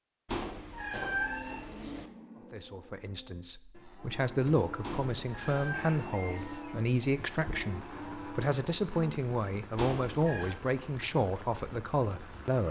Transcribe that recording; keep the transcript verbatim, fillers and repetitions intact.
of thistle for instance, which has the look of promising firm handhold and easy extraction, but has a disappointing way of almost always breaking short off at the collar.